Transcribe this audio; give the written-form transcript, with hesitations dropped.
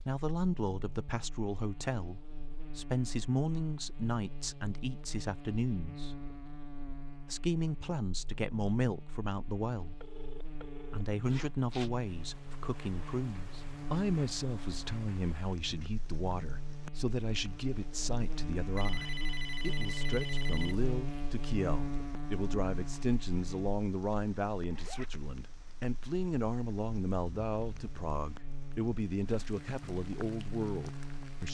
Now the landlord of the Pastoral Hotel spends his mornings, nights and eats his afternoons scheming plans to get more milk from out the well, and 100 novel ways of cooking prunes. I myself was telling him how he should heat the water so that I should give it sight to the other eye. It will stretch from Lille to Kiel. It will drive extensions along the Rhine Valley into Switzerland, and fling an arm along the Moldau to Prague. It will be the industrial capital of the old world,